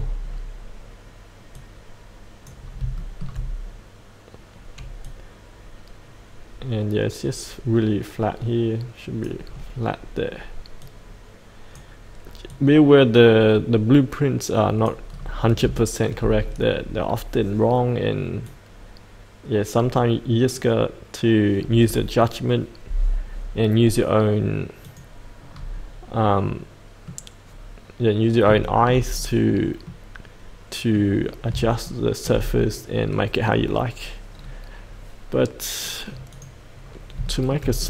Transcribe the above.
And yeah, it's just really flat here, should be flat there. Beware the blueprints are not 100% correct, they're often wrong, and yeah, sometimes you just got to use your judgment and use your own eyes to adjust the surface and make it how you like. But to make a